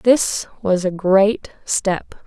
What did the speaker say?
This was a great step